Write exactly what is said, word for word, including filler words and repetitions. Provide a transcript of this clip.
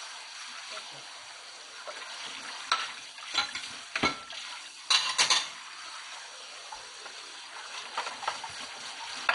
(no speech)